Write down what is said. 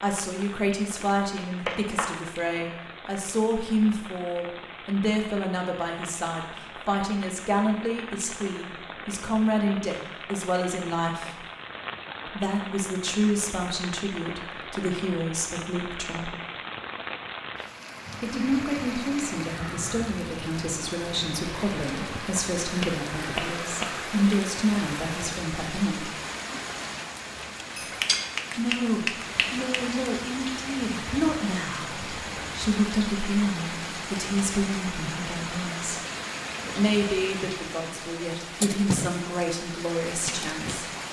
I saw Eucrates fighting in the thickest of the fray. I saw him fall, and there fell another by his side, fighting as gallantly as he, his comrade in death as well as in life. That was the true Spartan tribute to the heroes of Leuctra. It did not greatly please him to have the story of the Countess's relations with Codlin, as first hinted at by the boys, endorsed now by his friend Papillon. No, indeed, not now. She looked up with feeling, the tears were running from her dark eyes. It may be that the gods will yet give him some great and glorious chance.